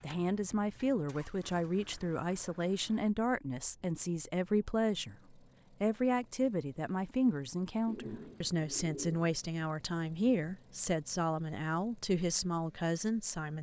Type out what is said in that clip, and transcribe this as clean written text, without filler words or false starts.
The hand is my feeler with which I reach through isolation and darkness and seize every pleasure, every activity that my fingers encounter." "There's no sense in wasting our time here," said Solomon Owl to his small cousin, Simon